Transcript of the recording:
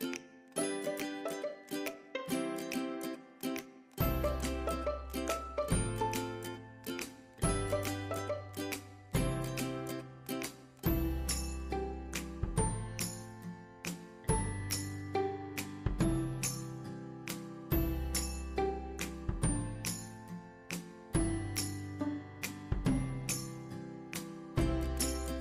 (no speech)